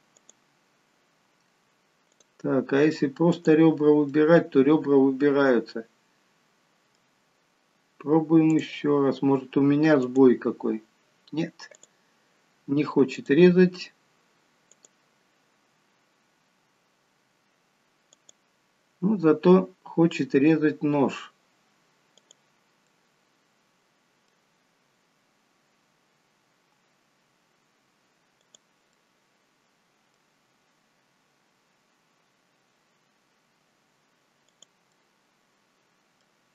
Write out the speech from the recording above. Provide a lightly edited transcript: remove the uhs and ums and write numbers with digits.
Так, а если просто ребра выбирать, то ребра выбираются. Пробуем еще раз. Может, у меня сбой какой? Нет. Не хочет резать. Ну, зато хочет резать нож.